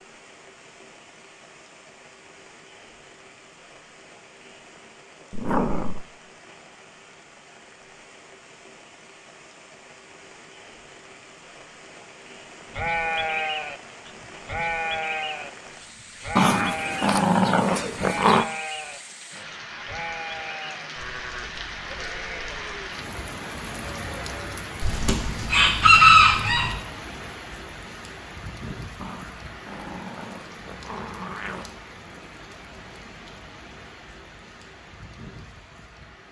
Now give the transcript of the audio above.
(no speech)